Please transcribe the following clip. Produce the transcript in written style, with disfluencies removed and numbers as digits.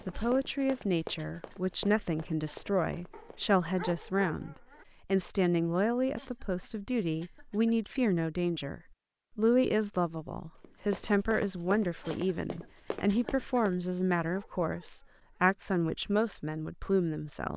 The poetry of nature, which nothing can destroy, shall hedge us round; and standing loyally at the post of duty, we need fear no danger. Louis is lovable, his temper is wonderfully even, and he performs as a matter of course acts on which most men would plume themselves.